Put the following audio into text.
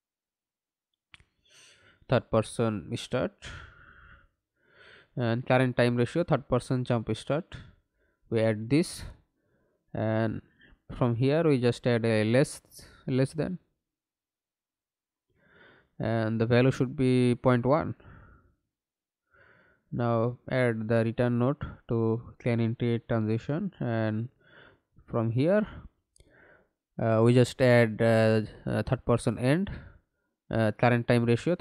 third person start, and current time ratio, third person jump start. We add this, and from here we just add a less than, and the value should be 0.1. Now add the return node to clean integrate transition, and from here we just add third person end, current time ratio